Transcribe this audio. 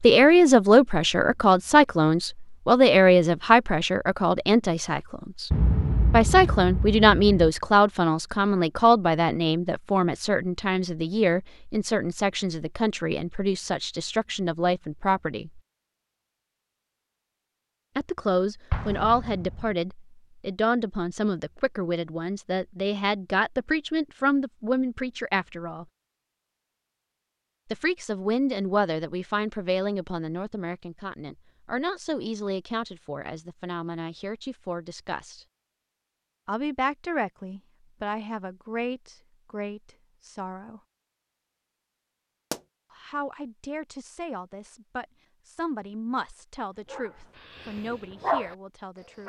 The areas of low pressure are called cyclones, while the areas of high pressure are called anticyclones. By cyclone, we do not mean those cloud funnels commonly called by that name that form at certain times of the year in certain sections of the country and produce such destruction of life and property. At the close, when all had departed, it dawned upon some of the quicker-witted ones that they had got the preachment from the women preacher after all. The freaks of wind and weather that we find prevailing upon the North American continent are not so easily accounted for as the phenomena heretofore discussed. I'll be back directly, but I have a great, great sorrow. How I dare to say all this, but somebody must tell the truth, for nobody here will tell the truth.